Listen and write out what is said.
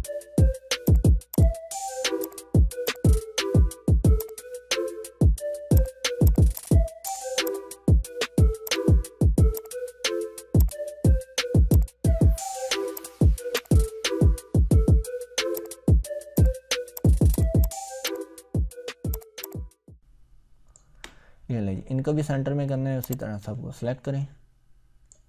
ये ले, इनको भी सेंटर में करना है, उसी तरह सबको सेलेक्ट करें।